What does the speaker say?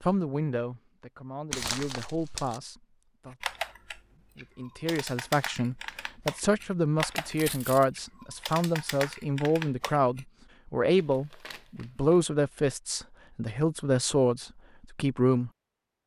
From the window, the commander viewed the whole pass, thought with interior satisfaction that such of the musketeers and guards as found themselves involved in the crowd were able, with blows of their fists and the hilts of their swords, to keep room.